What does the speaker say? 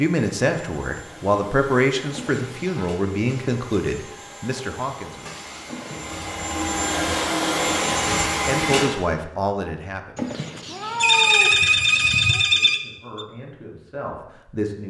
A few minutes afterward, while the preparations for the funeral were being concluded, Mr. Hawkins and told his wife all that had happened. To her and to himself, this new